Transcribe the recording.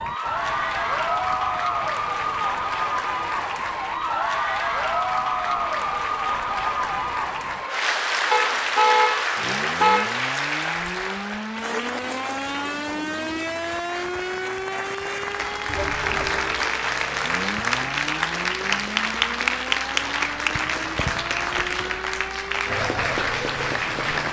(no speech)